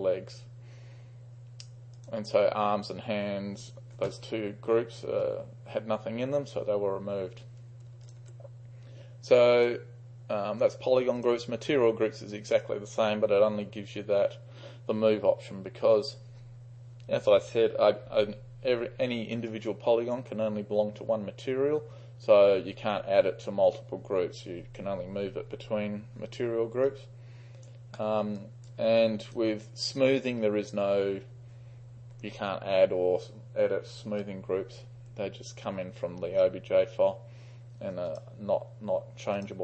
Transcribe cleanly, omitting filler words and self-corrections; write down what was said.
legs. And so arms and hands, those two groups had nothing in them, so they were removed. So that's polygon groups. Material groups is exactly the same, but it only gives you the move option, because, as I said, any individual polygon can only belong to one material, so you can't add it to multiple groups. You can only move it between material groups. And with smoothing, you can't add or edit smoothing groups. They just come in from the OBJ file and are not changeable.